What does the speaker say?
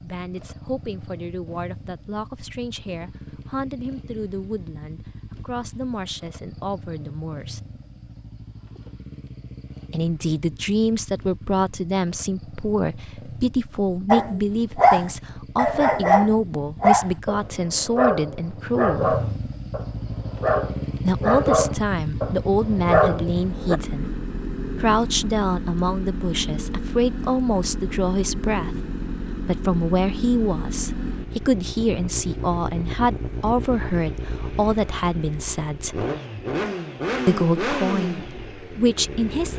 Bandits, hoping for the reward of that lock of strange hair, hunted him through the woodland, across the marshes, and over the moors. And indeed the dreams that were brought to them seemed poor, pitiful, make-believe things, often ignoble, misbegotten, sordid, and cruel. Now all this time the old man had lain hidden, crouched down among the bushes, afraid almost to draw his breath. But from where he was, he could hear and see all, and had overheard all that had been said. The gold coin, which in his